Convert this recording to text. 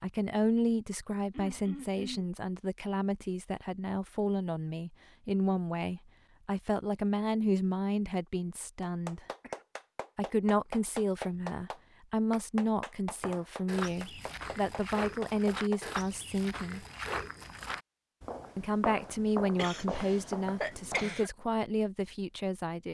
I can only describe my sensations under the calamities that had now fallen on me in one way. I felt like a man whose mind had been stunned. I could not conceal from her, I must not conceal from you, that the vital energies are sinking. And come back to me when you are composed enough to speak as quietly of the future as I do.